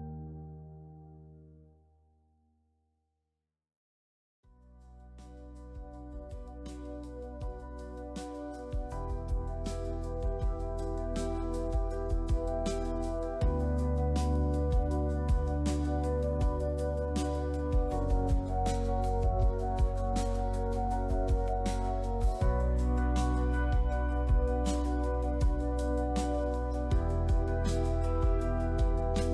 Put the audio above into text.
(no speech)